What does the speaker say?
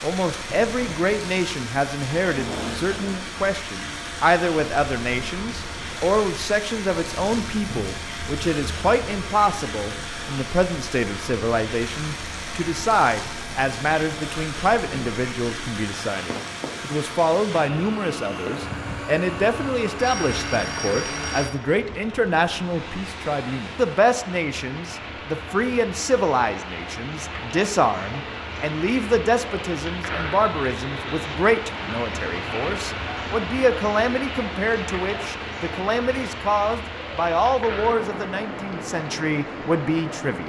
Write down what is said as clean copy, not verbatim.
Almost every great nation has inherited certain questions, either with other nations or with sections of its own people, which it is quite impossible, in the present state of civilization, to decide, as matters between private individuals can be decided. It was followed by numerous others, and it definitely established that court as the great international peace tribunal. The best nations, the free and civilized nations, disarm and leave the despotisms and barbarisms with great military force would be a calamity compared to which the calamities caused by all the wars of the 19th century would be trivial.